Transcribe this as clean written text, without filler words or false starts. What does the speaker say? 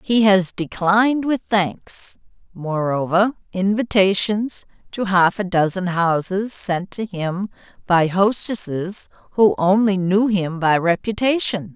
He has declined with thanks. Moreover, invitations to 6 houses sent to him by hostesses who only knew him by reputation.